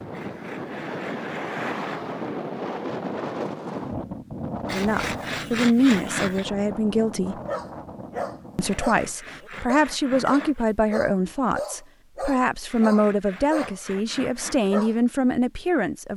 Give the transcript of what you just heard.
Enough for the meanness of which I had been guilty. Once or twice, perhaps she was occupied by her own thoughts. Perhaps from a motive of delicacy she abstained even from an appearance of